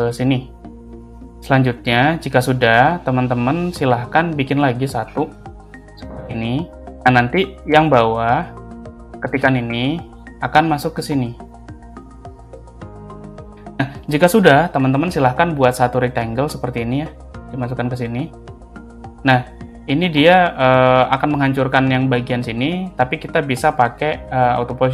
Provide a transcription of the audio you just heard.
sini. Selanjutnya, jika sudah, teman-teman silahkan bikin lagi satu seperti ini. Nah, nanti yang bawah ketikan ini akan masuk ke sini. Nah, jika sudah, teman-teman silahkan buat satu rectangle seperti ini ya, dimasukkan ke sini. Nah, ini dia akan menghancurkan yang bagian sini, tapi kita bisa pakai auto